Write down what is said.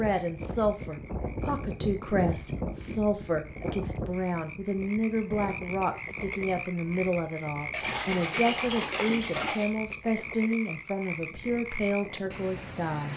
red and sulphur, cockatoo crest, sulphur against brown, with a nigger black rock sticking up in the middle of it all, and a decorative frieze of camels festooning in front of a pure pale turquoise sky.